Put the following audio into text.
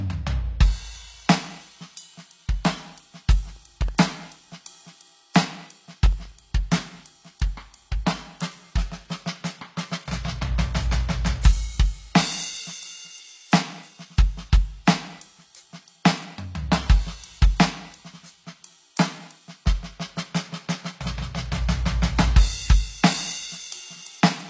(no speech)